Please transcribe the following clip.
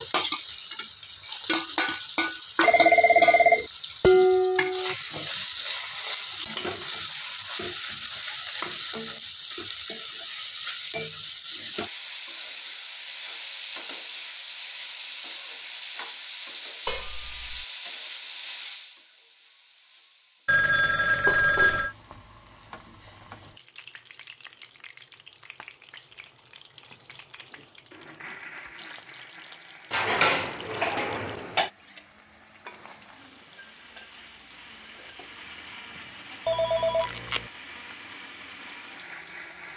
(no speech)